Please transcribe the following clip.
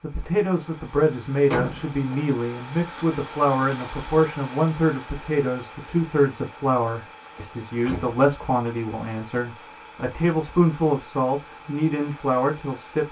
The potatoes that the bread is made of should be mealy and mixed with the flour in the proportion of 1/3 of potatoes to 2/3 of flour. If yeast is used, a less quantity will answer. A tablespoonful of salt, knead in flour till stiff